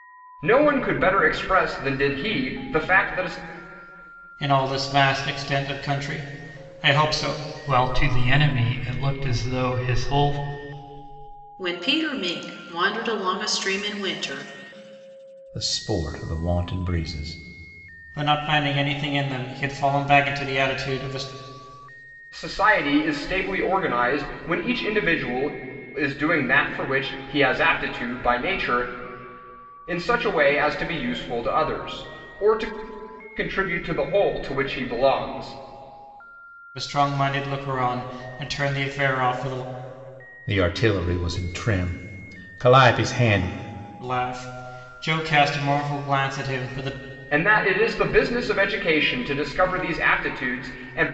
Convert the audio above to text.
No one could better express than did he the fact that in all this vast extent of country, I hope so. While to the enemy it looked as though his whole... When Peter Mink wandered along a stream in winter, the sport of the wanton breezes, but not finding anything in them, he had fallen back into the attitude of a... Society is stably organized when each individual is doing that for which he has aptitude by nature in such a way as to be useful to others, or to contribute to the whole to which he belongs. A strong-minded looker-on and turned the affair off with a... The artillery was in trim. Calliope's hand... Laugh. Joe cast a mournful glance at him for the... And that it is the business of education to discover these aptitudes and